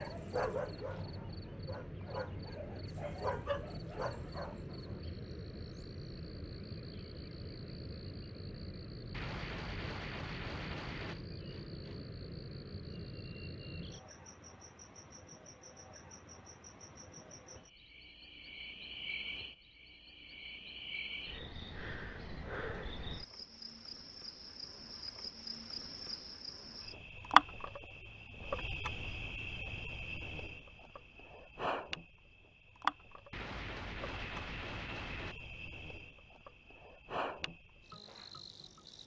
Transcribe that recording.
(no speech)